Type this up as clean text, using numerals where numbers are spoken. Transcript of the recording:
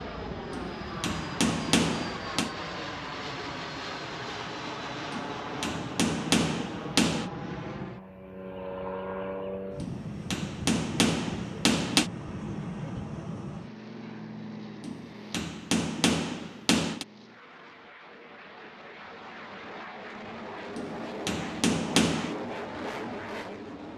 (no speech)